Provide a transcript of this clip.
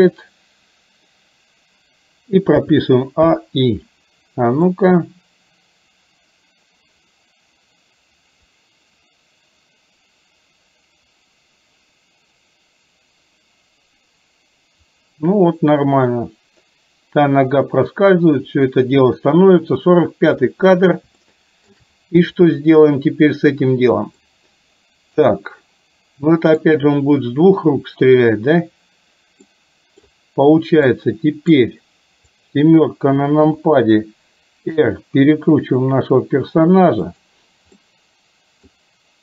И прописываем АИ. А ну-ка. Ну вот, нормально. Та нога проскальзывает, все это дело становится. 45-й кадр. И что сделаем теперь с этим делом? Так. Ну это опять же он будет с двух рук стрелять, да? Получается теперь семерка на нампаде R. Перекручиваем нашего персонажа.